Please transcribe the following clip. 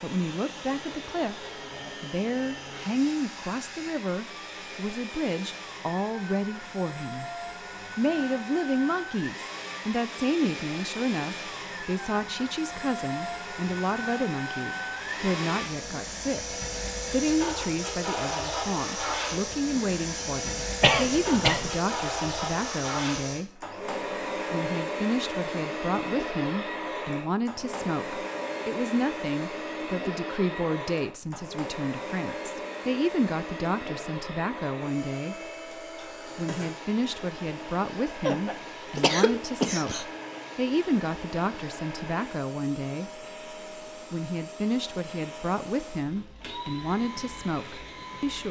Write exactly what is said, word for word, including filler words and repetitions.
But when he looked back at the cliff, there, hanging across the river, was a bridge all ready for him, made of living monkeys. And that same evening, sure enough, they saw Chi-Chi's cousin and a lot of other monkeys, who had not yet got sick, sitting in the trees by the edge of the swamp, looking and waiting for them. They even got the doctor some tobacco one day, when he had finished what he had brought with him and wanted to smoke. It was nothing but the decree-board date since his return to France. They even got the doctor some tobacco one day, when he had finished what he had brought with him and wanted to smoke. They even got the doctor some tobacco one day, when he had finished what he had brought with him and wanted to smoke. Be sure